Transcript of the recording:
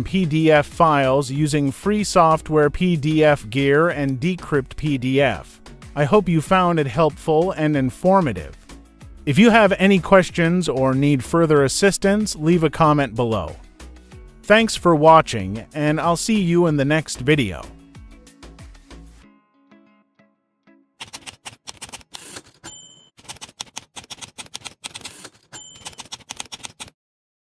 PDF files using free software PDF Gear and Decrypt PDF. I hope you found it helpful and informative. If you have any questions or need further assistance, leave a comment below. Thanks for watching, and I'll see you in the next video.